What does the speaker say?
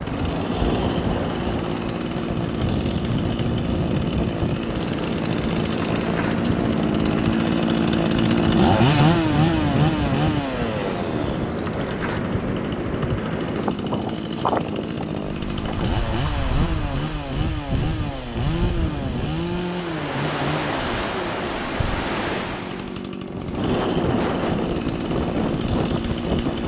(no speech)